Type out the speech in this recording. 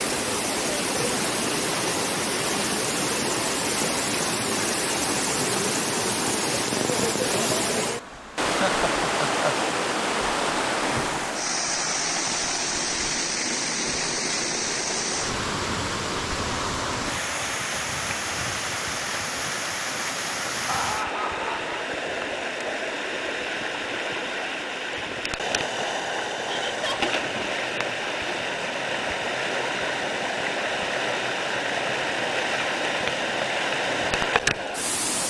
(no speech)